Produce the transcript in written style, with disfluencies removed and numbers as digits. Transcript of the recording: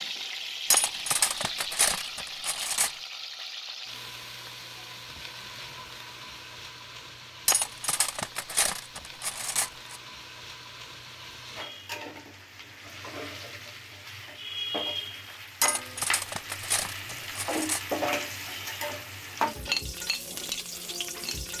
(no speech)